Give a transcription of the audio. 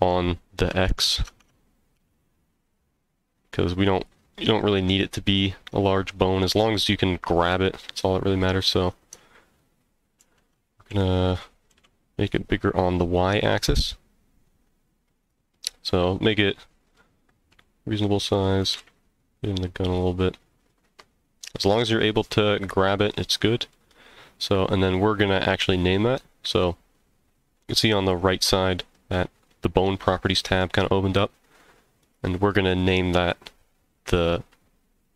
on the X, because you don't really need it to be a large bone. As long as you can grab it, that's all that really matters. So I'm gonna make it bigger on the Y-axis. So make it reasonable size, get in the gun a little bit. As long as you're able to grab it, it's good. So, and then we're gonna actually name that. So you can see on the right side that the bone properties tab kind of opened up, and we're gonna name that the